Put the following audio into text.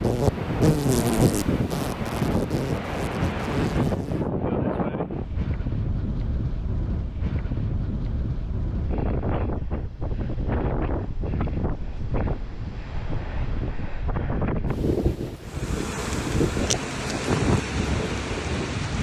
(no speech)